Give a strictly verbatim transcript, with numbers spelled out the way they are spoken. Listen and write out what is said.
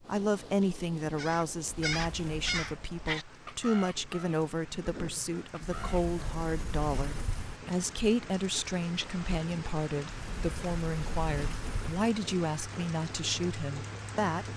I love anything that arouses the imagination of a people too much given over to the pursuit of the cold, hard dollar. As Kate and her strange companion parted, the former inquired, "Why did you ask me not to shoot him?" "That,"